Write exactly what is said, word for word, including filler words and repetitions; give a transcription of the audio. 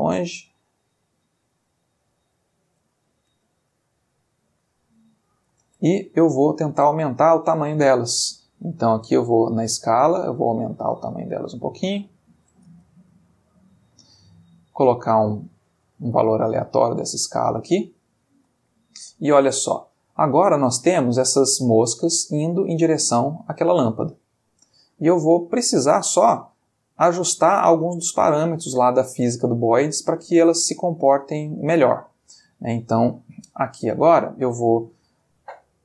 longe. E eu vou tentar aumentar o tamanho delas. Então aqui eu vou na escala, eu vou aumentar o tamanho delas um pouquinho. Colocar um, um valor aleatório dessa escala aqui. E olha só, agora nós temos essas moscas indo em direção àquela lâmpada. E eu vou precisar só ajustar alguns dos parâmetros lá da física do Boyds para que elas se comportem melhor. Então aqui agora eu vou